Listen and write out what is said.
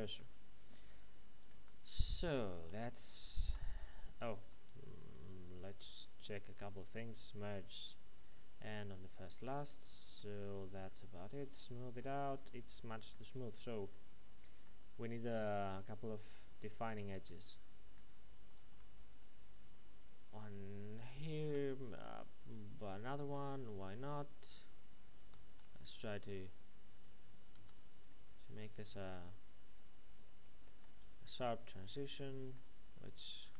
pressure. So that's let's check a couple of things. Merge and on the first last. So that's about it. Smooth it out. It's much too smooth. So we need a couple of defining edges. One here, another one. Why not? Let's try to make this a sharp transition, which